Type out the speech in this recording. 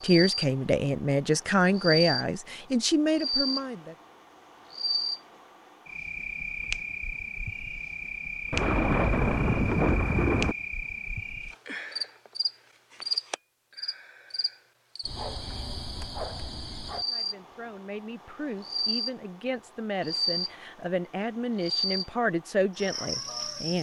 Tears came into Aunt Madge's kind gray eyes, and she made up her mind that... I'd been thrown made me proof even against the medicine of an admonition imparted so gently.